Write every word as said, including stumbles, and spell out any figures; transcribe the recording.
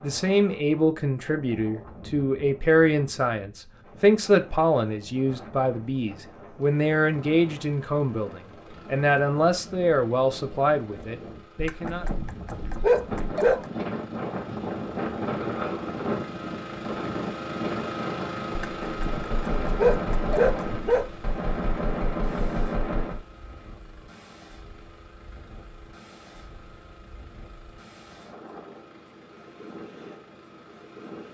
The same able contributor to Apiarian science, thinks that pollen is used by the bees when they are engaged in comb building, and that unless they are well supplied with it, they cannot